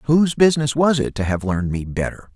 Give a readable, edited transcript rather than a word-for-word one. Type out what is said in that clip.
Whose business was it to have learned me better?